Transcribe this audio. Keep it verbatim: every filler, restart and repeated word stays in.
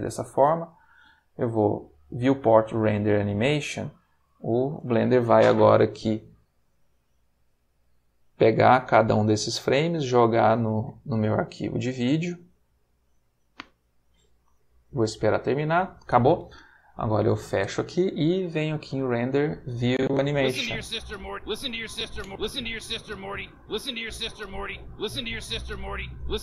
Dessa forma, eu vou Viewport Render Animation, o Blender vai agora aqui pegar cada um desses frames, jogar no, no meu arquivo de vídeo. Vou esperar terminar, acabou. Agora eu fecho aqui e venho aqui em Render View Animation.